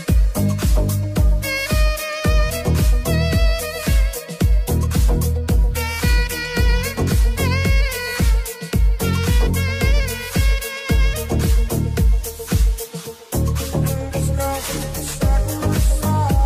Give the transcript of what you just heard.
(no speech)